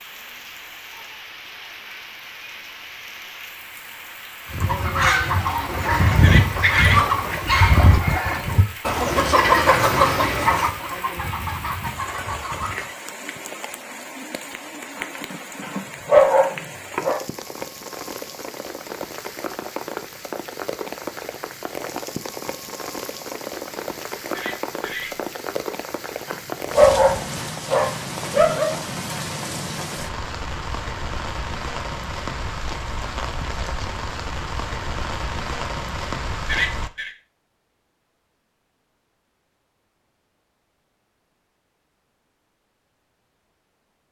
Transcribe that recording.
(no speech)